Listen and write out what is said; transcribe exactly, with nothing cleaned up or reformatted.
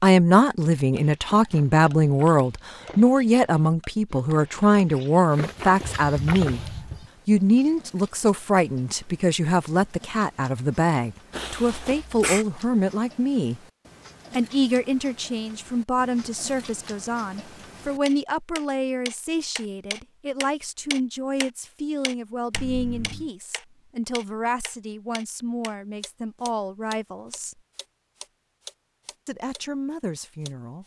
I am not living in a talking, babbling world, nor yet among people who are trying to worm facts out of me. You needn't look so frightened because you have let the cat out of the bag to a faithful old hermit like me. An eager interchange from bottom to surface goes on, for when the upper layer is satiated, it likes to enjoy its feeling of well-being and peace, until veracity once more makes them all rivals. At your mother's funeral,